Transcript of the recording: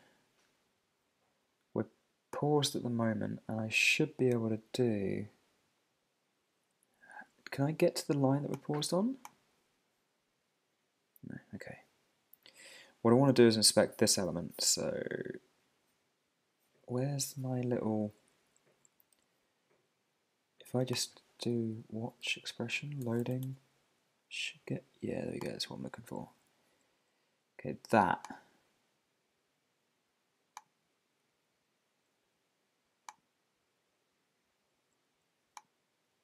We're paused at the moment, and I should be able to do... Can I get to the line that we're paused on? No, okay. What I want to do is inspect this element, so where's my little... If I just do watch expression, loading, should get... Yeah, there we go, that's what I'm looking for. Okay, that.